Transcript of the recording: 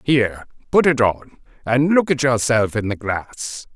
Here, put it on, and look at yourself in the glass.